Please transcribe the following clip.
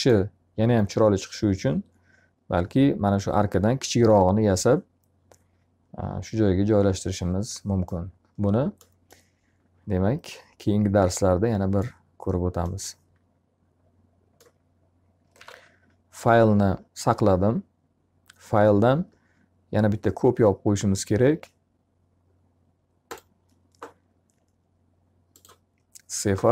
yana ham chiroyli chiqishi uchun balki mana shu arkadan kichikrog'ini yasab shu joyga joylashtirishimiz mumkin. Buni demak keyingi darslarda yana bir ko'rib o'tamiz. Faylni saqladim. Fayldan yana bitta kopiya olib qo'yishimiz kerak. Save